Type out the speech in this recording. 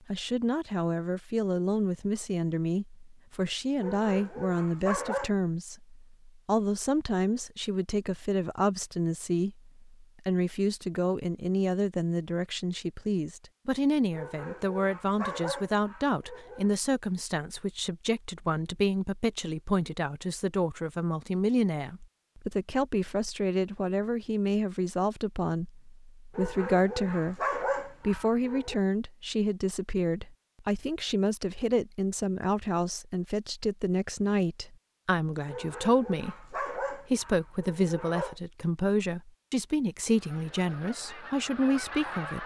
I should not, however, feel alone with Missy under me, for she and I were on the best of terms, although sometimes she would take a fit of obstinacy and refuse to go in any other than the direction she pleased. But in any event there were advantages without doubt in the circumstance which subjected one to being perpetually pointed out as the daughter of a multimillionaire. But the Kelpie frustrated whatever he may have resolved upon with regard to her. Before he returned, she had disappeared. I think she must have hid it in some outhouse and fetched it the next night. I'm glad you've told me. He spoke with a visible effort at composure. She's been exceedingly generous. Why shouldn't we speak of it?